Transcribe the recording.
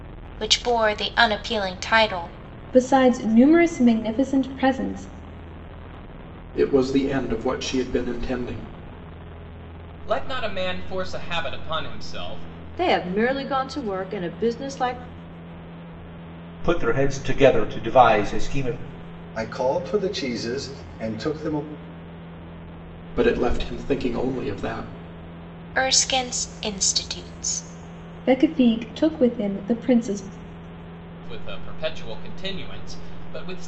which bore the unappealing title, besides numerous magnificent presents. It was the end of what she had been intending. Let not a man force a habit upon himself. They have merely gone to work in a business-like... put their heads together to devise a scheme of... I called for the cheeses and took them... But it left him thinking only of that. Erskine's Institutes. Bécafigue took with him the prince's... with a perpetual continuance, but with